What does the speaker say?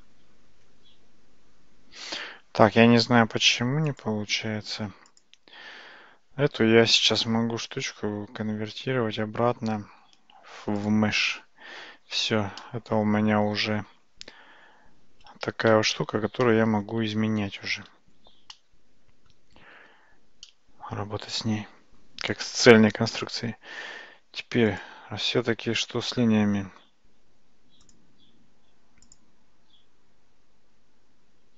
Так, я не знаю, почему не получается. Эту я сейчас могу штучку конвертировать обратно в mesh. Все, это у меня уже такая вот штука, которую я могу изменять уже. Работать с ней, как с цельной конструкцией. Теперь, все-таки что с линиями?